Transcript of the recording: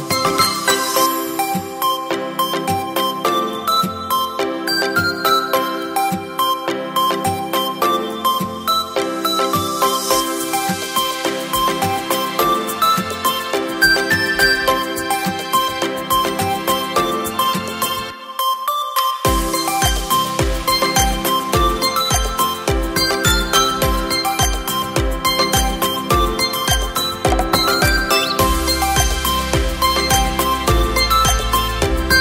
(no speech)